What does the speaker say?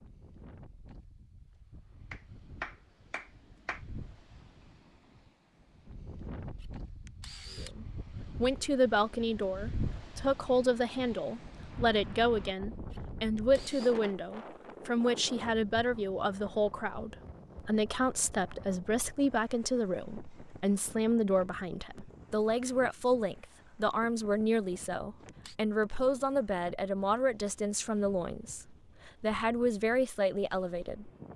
Went to the balcony door, took hold of the handle, let it go again, and went to the window, from which he had a better view of the whole crowd. And the Count stepped as briskly back into the room and slammed the door behind him. The legs were at full length, the arms were nearly so, and reposed on the bed at a moderate distance from the loins. The head was very slightly elevated.